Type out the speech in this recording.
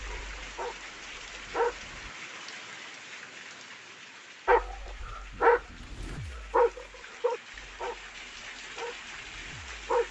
(no speech)